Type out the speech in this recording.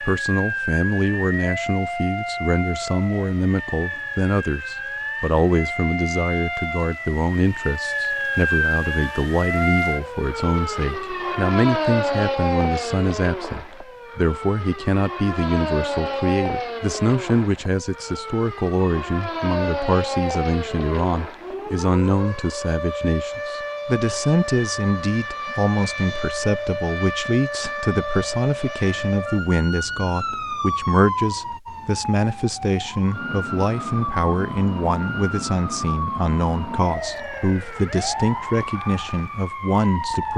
Personal, family, or national feuds render some more inimical than others, but always from a desire to guard their own interests, never out of a delight in evil for its own sake. Now many things happen when the sun is absent. Therefore he cannot be the universal creator. This notion, which has its historical origin among the Parsis of ancient Iran, is unknown to savage nations. The descent is indeed almost imperceptible, which leads to the personification of the wind as God, which merges this manifestation of life and power in one with its unseen, unknown cause, prove the distinct recognition of one supreme